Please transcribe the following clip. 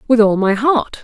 with all my heart.